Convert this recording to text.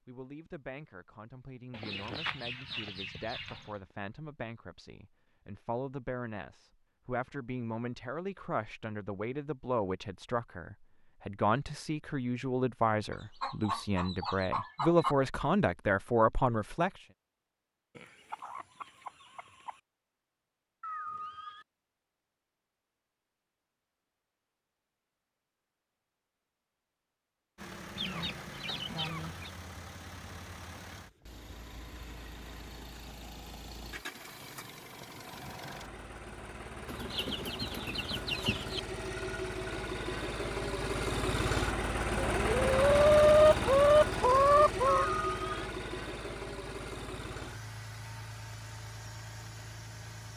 We will leave the banker contemplating the enormous magnitude of his debt before the phantom of bankruptcy, and follow the Baroness, who, after being momentarily crushed under the weight of the blow which had struck her, had gone to seek her usual adviser, Lucien Debray. Villefort's conduct, therefore, upon reflection,